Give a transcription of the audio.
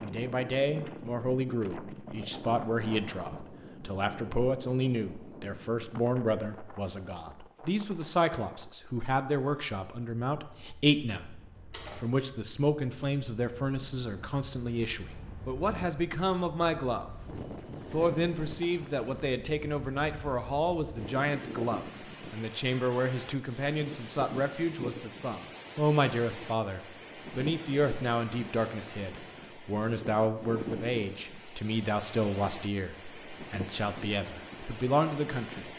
And day by day more holy grew each spot where he had trod, till after poets only knew their first-born brother was a god. These were the Cyclopes, who had their workshop under Mount Aetna, from which the smoke and flames of their furnaces are constantly issuing. But what has become of my glove? Thor then perceived that what they had taken overnight for a hall was the giant's glove, and the chamber where his two companions had sought refuge was the thumb. O my dearest father, beneath the earth now in deep darkness hid, worn as thou wert with age, to me thou still wast dear, and shalt be ever. But belong to the country,